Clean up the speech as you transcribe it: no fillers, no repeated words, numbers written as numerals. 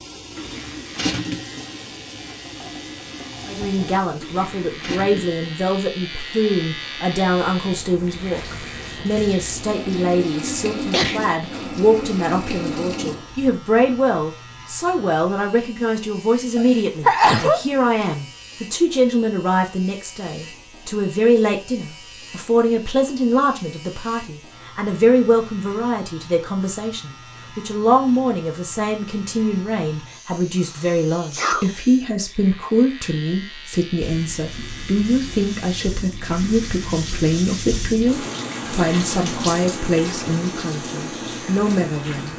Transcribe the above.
Irene Gallant ruffled it bravely in velvet and plume adown Uncle Stephen's Walk. Many a stately lady, silkily clad, walked in that opulent orchard. "You have brayed well, so well that I recognised your voices immediately, and here I am." The two gentlemen arrived the next day to a very late dinner, affording a pleasant enlargement of the party and a very welcome variety to their conversation, which a long morning of the same continued rain had reduced very low. "If he has been cold to me," Sydney answered, "do you think I should have come here to complain of it to you? Find some quiet place in the country, no matter where.